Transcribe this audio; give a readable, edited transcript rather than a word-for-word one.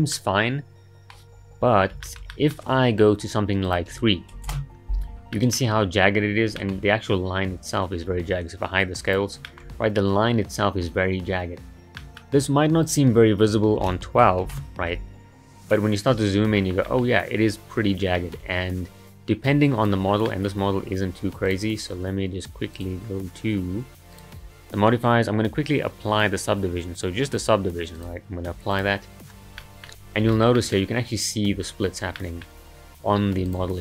seems fine, but if I go to something like 3, you can see how jagged it is, and the actual line itself is very jagged. So if I hide the scales, right, the line itself is very jagged. This might not seem very visible on 12, right? But when you start to zoom in, you go, oh yeah, it is pretty jagged. And depending on the model, and this model isn't too crazy, so let me just quickly go to the modifiers. I'm going to quickly apply the subdivision. So just the subdivision, right? I'm going to apply that. And you'll notice here, you can actually see the splits happening on the model